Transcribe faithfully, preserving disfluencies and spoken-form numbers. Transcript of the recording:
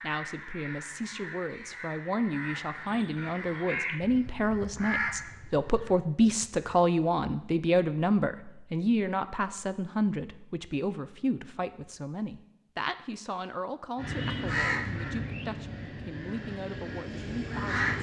Now, said Priamus, cease your words, for I warn you, ye shall find in yonder woods many perilous knights. They'll put forth beasts to call you on, they be out of number, and ye are not past seven hundred, which be over few to fight with so many. That he saw an earl called Sir Ethelwald, and the Duke of Dutch came leaping out of a wood, three thousand